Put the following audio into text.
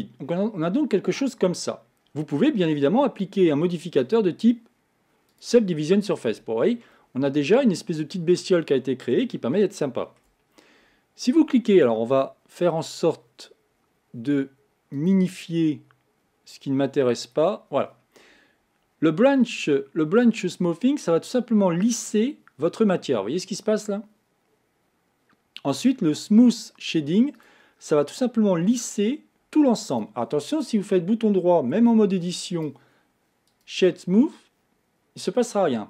Donc on a donc quelque chose comme ça. Vous pouvez bien évidemment appliquer un modificateur de type Subdivision Surface. Vous voyez, on a déjà une espèce de petite bestiole qui a été créée qui permet d'être sympa. Si vous cliquez, alors on va faire en sorte de minifier ce qui ne m'intéresse pas. Voilà. Le branch smoothing, ça va tout simplement lisser votre matière. Vous voyez ce qui se passe là? Ensuite, le smooth shading, ça va tout simplement lisser tout l'ensemble. Attention, si vous faites bouton droit, même en mode édition, Shade Smooth, il ne se passera rien.